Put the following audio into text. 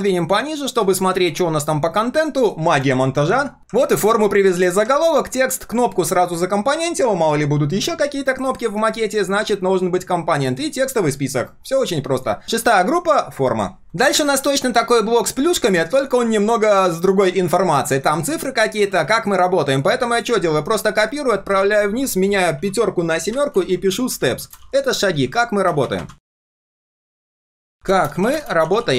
Двинем пониже, чтобы смотреть, что у нас там по контенту. Магия монтажа. Вот и форму привезли. Заголовок, текст, кнопку сразу закомпонентил. Мало ли будут еще какие-то кнопки в макете, значит должен быть компонент и текстовый список. Все очень просто. 6-я группа, форма. Дальше у нас точно такой блок с плюшками, только он немного с другой информацией. Там цифры какие-то, как мы работаем. Поэтому я что делаю? Просто копирую, отправляю вниз, меняю 5 на 7 и пишу steps. Это шаги, как мы работаем. Как мы работаем.